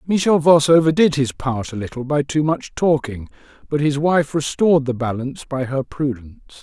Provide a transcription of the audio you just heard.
Michel Voss overdid his part a little by too much talking, but his wife restored the balance by her prudence.